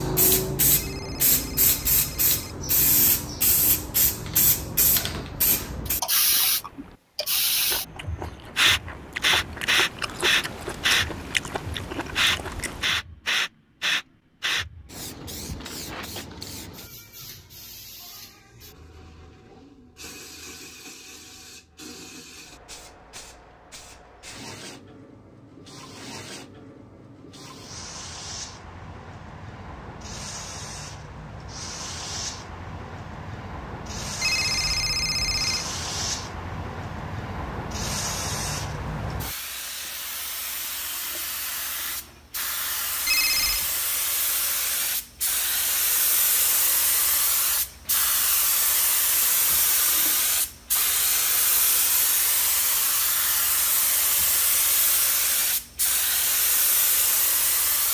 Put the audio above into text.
(no speech)